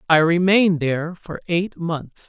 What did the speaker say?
I remained there for 8 months.